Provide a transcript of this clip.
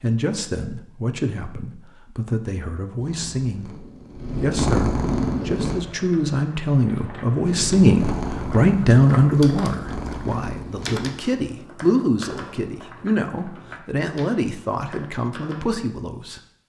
And just then, what should happen but that they heard a voice singing. Yes, sir, just as true as I'm telling you, a voice singing right down under the water. Why, the little kitty, Lulu's little kitty, you know, that Aunt Letty thought had come from the Pussy Willows.